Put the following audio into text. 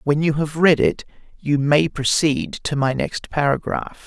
When you have read it, you may proceed to my next paragraph.